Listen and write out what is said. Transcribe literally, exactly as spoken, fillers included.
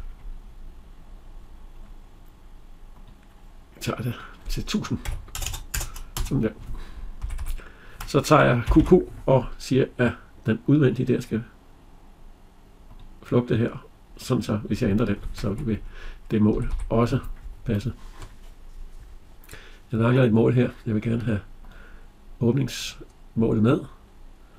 tager det til tusind. Sådan der. Så tager jeg Q Q og siger, at den udvendige der skal flugte her. Sådan så, hvis jeg ændrer den, så vil det mål også passe. Jeg mangler et mål her. Jeg vil gerne have åbningsmålet med.